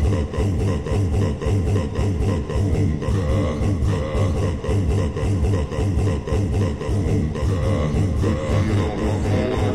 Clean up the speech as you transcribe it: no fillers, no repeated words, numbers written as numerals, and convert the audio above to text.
(no speech)